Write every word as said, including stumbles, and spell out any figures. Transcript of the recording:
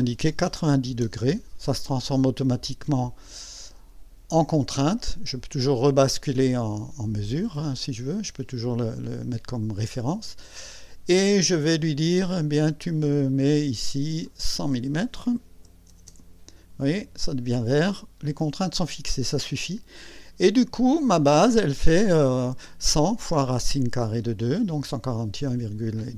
indiquer quatre-vingt-dix degrés, ça se transforme automatiquement en contrainte. Je peux toujours rebasculer en, en mesure, hein, si je veux, je peux toujours le, le mettre comme référence. Et je vais lui dire, eh bien, tu me mets ici cent millimètres. Vous voyez, ça devient vert. Les contraintes sont fixées, ça suffit. Et du coup, ma base, elle fait euh, cent fois racine carrée de deux, donc cent quarante et un virgule